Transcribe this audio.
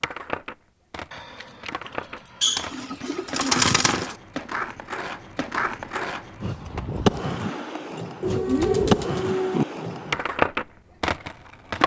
(no speech)